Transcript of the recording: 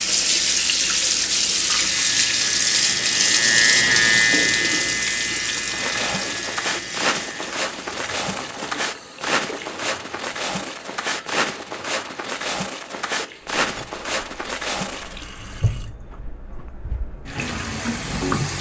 (no speech)